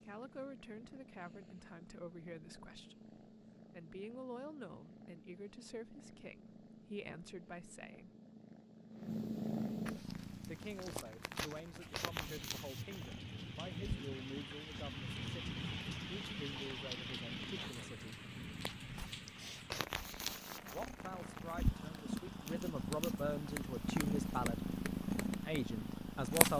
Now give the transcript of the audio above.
Calico returned to the cavern in time to overhear this question, and being a loyal gnome and eager to serve his king, he answered by saying, "The king also, who aims at the common good of the whole kingdom, by his rule moves all the governors of cities, each of whom rules over his own particular city. What foul strife turned the sweet rhythm of Robert Burns into a tuneless ballad? Agent, as was our